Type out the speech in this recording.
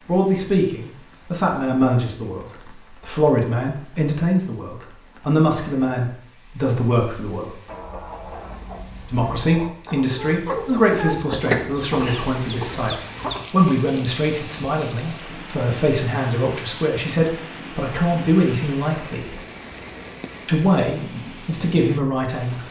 Broadly speaking, the fat man manages the world, the florid man entertains the world, and the muscular man does the work for the world. Democracy, industry, and great physical strength are the strongest points of this type. When we remonstrated smilingly, for her face and hands are ultra square, she said, "But I can't do anything like Lee." To weigh is to give him a right angle.